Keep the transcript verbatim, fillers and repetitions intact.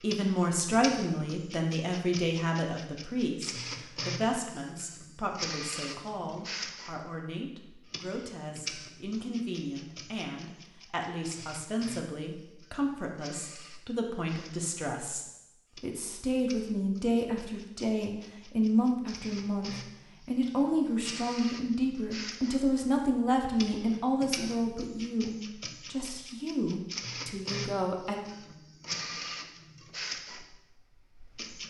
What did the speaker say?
Even more strikingly than the everyday habit of the priest, the vestments, properly so called, are ornate, grotesque, inconvenient, and, at least ostensibly, comfortless to the point of distress. It stayed with me day after day, and month after month, and it only grew stronger and deeper until there was nothing left me in all this world but you. Just you. Till you go and